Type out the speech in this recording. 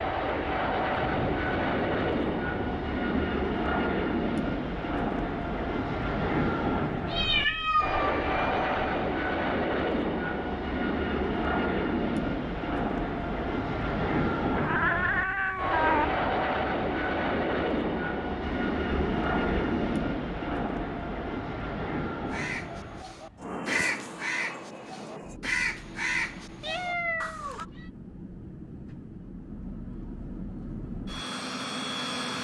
(no speech)